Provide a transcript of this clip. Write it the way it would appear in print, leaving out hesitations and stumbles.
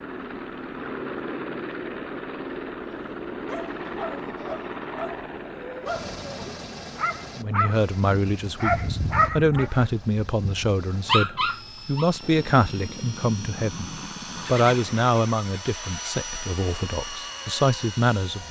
When he heard of my religious weakness, and only patted me upon the shoulder and said, "You must be a Catholic and come to heaven." But I was now among a different sect of orthodox. Decisive manners of